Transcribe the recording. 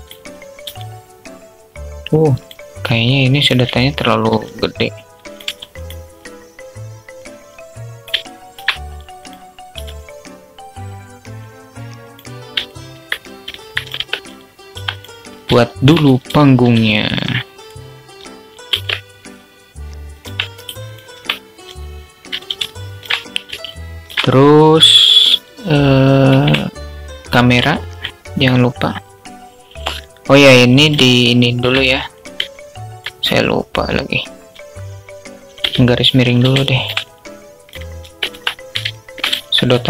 Kayaknya ini sedotannya terlalu gede. Buat dulu panggungnya. Terus kamera jangan lupa. Oh ya, ini dulu ya, saya lupa lagi, garis miring dulu deh. Sedotan